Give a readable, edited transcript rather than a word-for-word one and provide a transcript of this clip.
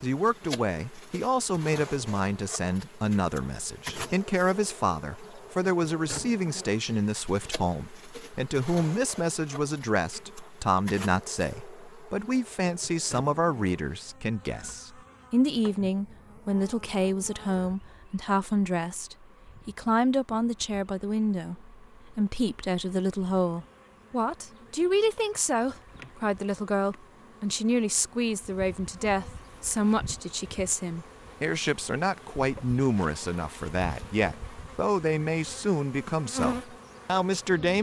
As he worked away, he also made up his mind to send another message, in care of his father, for there was a receiving station in the Swift home, and to whom this message was addressed, Tom did not say, but we fancy some of our readers can guess. In the evening, when little Kay was at home and half undressed, he climbed up on the chair by the window and peeped out of the little hole. "What? Do you really think so?" cried the little girl, and she nearly squeezed the raven to death. So much did she kiss him. Airships are not quite numerous enough for that yet, though they may soon become so. Now, Mr. Damon,